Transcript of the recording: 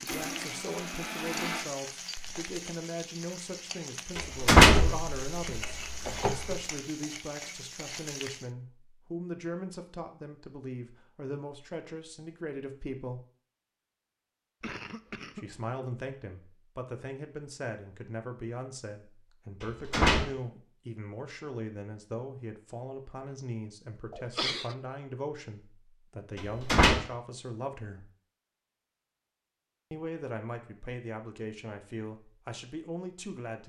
acts of so unprincipled themselves that they can imagine no such thing as principle or honor in others. Especially do these blacks distrust an Englishman, whom the Germans have taught them to believe are the most treacherous and degraded of people. She smiled and thanked him, but the thing had been said and could never be unsaid, and Bertha Crane knew, even more surely than as though he had fallen upon his knees and protested undying devotion, that the young French officer loved her. Any way that I might repay the obligation I feel, I should be only too glad